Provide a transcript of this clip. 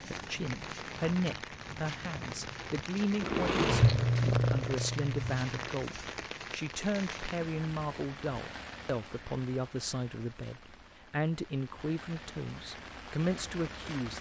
her chin, her neck, her hands, the gleaming whiteness hid under a slender band of gold. She turned Parian marble dull upon the other side of the bed, and in quavering tones commenced to accuse